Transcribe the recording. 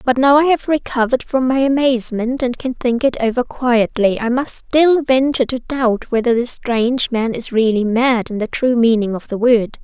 But now I have recovered from my amazement and can think it over quietly. I must still venture to doubt whether this strange man is really mad in the true meaning of the word.